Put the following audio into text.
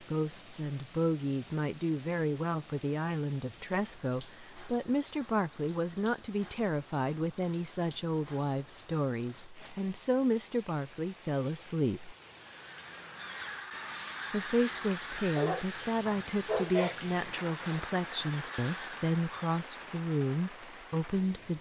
Ghosts and bogies might do very well for the island of Tresco, but Mr. Barclay was not to be terrified with any such old wives' stories, and so Mr. Barclay fell asleep. The face was pale, but that I took to be its natural complexion, then crossed the room, opened the